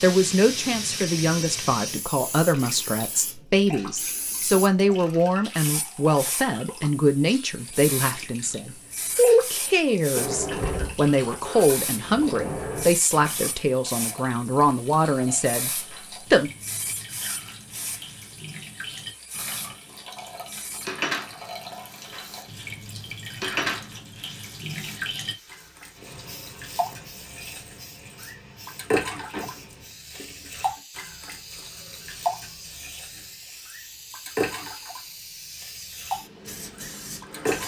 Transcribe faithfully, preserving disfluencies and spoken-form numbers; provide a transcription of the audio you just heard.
There was no chance for the youngest five to call other muskrats babies, so when they were warm and well-fed and good-natured, they laughed and said, "Who cares?" When they were cold and hungry, they slapped their tails on the ground or on the water and said, "Dum."